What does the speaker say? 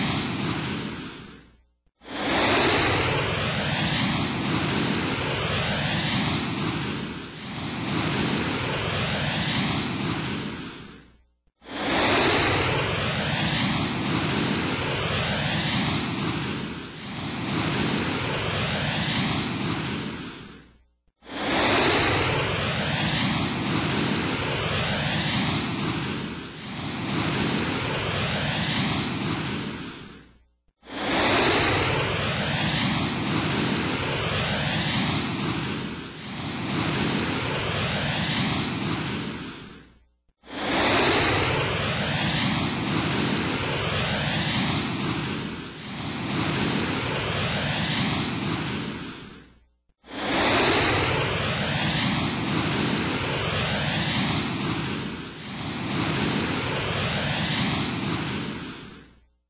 (no speech)